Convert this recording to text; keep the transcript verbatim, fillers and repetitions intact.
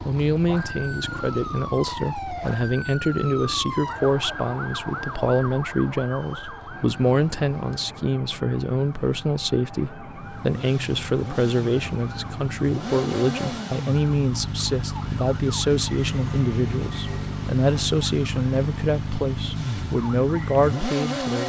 O'Neill maintained his credit in Ulster, and having entered into a secret correspondence with the parliamentary generals, was more intent on schemes for his own personal safety than anxious for the preservation of his country or religion. By any means subsist without the association of individuals, and that association never could have place were no regard paid to their